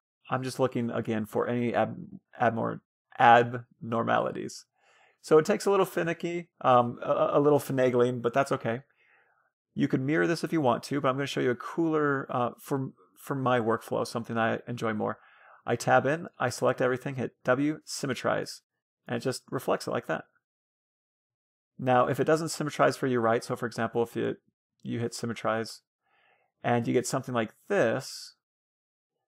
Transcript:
I'm just looking again for any abnormalities. So it takes a little finicky, a little finagling, but that's okay. You could mirror this if you want to, but I'm going to show you a cooler, for my workflow, something I enjoy more. I tab in, I select everything, hit W, symmetrize, and it just reflects it like that. Now, if it doesn't symmetrize for you right, so for example, if you hit symmetrize, and you get something like this,